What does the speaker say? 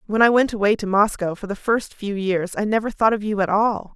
When I went away to Moscow for the first few years, I never thought of you at all.